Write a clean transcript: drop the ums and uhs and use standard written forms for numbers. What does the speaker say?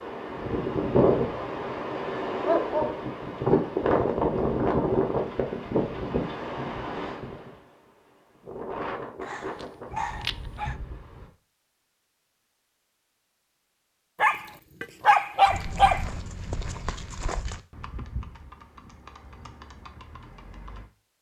(no speech)